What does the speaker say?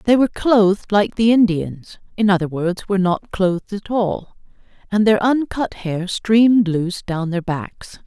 They were clothed like the Indians, in other words, were not clothed at all, and their uncut hair streamed loose down their backs.